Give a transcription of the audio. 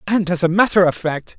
And as a matter of fact,